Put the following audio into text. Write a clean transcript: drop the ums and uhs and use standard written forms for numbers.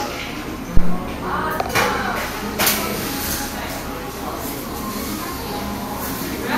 (no speech)